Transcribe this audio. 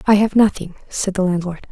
"I have nothing," said the landlord.